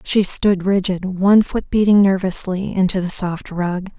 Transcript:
She stood rigid, one foot beating nervously into the soft rug.